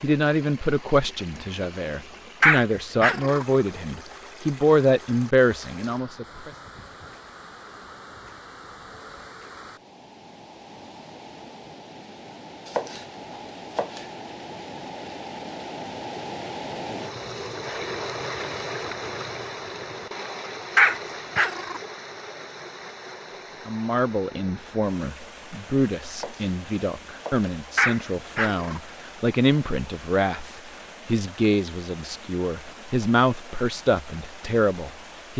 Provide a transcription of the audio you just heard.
He did not even put a question to Javert. He neither sought nor avoided him. He bore that embarrassing and almost oppressive. Marble informer, Brutus in Vidocq, permanent central frown, like an imprint of wrath. His gaze was obscure, his mouth pursed up and terrible.